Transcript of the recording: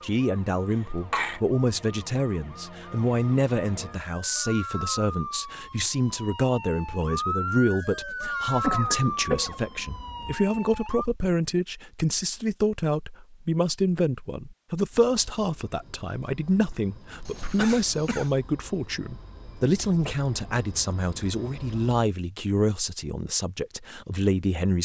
G and Dalrymple were almost vegetarians, and why never entered the house save for the servants, who seemed to regard their employers with a real but half-contemptuous affection. If we haven't got a proper parentage, consistently thought out, we must invent one. For the first half of that time I did nothing but plume myself on my good fortune. The little encounter added somehow to his already lively curiosity on the subject of Lady Henry's